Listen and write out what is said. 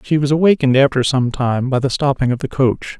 She was awakened after some time by the stopping of the coach.